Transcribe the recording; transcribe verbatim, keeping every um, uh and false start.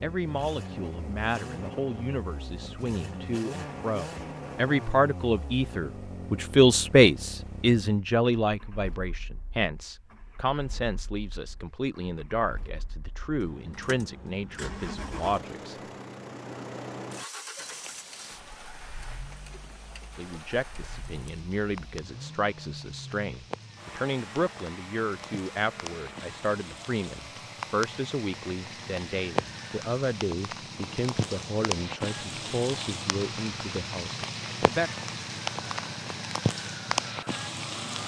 Every molecule of matter in the whole universe is swinging to and fro. Every particle of ether which fills space is in jelly-like vibration. Hence, common sense leaves us completely in the dark as to the true intrinsic nature of physical objects. They reject this opinion merely because it strikes us as strange. Returning to Brooklyn a year or two afterward, I started the Freeman, first as a weekly, then daily. The other day, he came to the hall and tried to force his way into the house. That